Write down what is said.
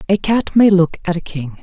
A cat may look at a king.